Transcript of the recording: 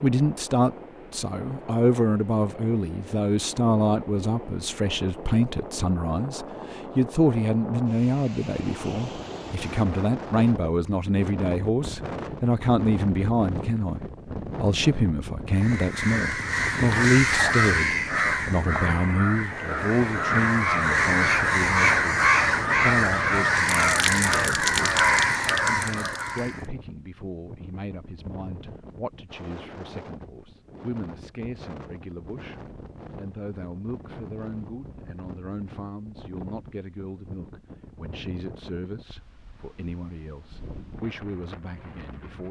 We didn't start so. Over and above early, though starlight was up as fresh as paint at sunrise. You'd thought he hadn't been in the yard the day before. If you come to that, Rainbow is not an everyday horse, and I can't leave him behind, can I? I'll ship him if I can, that's more. Not a leaf stirred, not a bough moved, of all the trees in the forest that we went to. Starlight was to Rainbow, and had great picking before he made up his mind what to choose for a second horse. Women are scarce in the regular bush, and though they'll milk for their own good and on their own farms, you'll not get a girl to milk when she's at service for anybody else. Wish we was back again before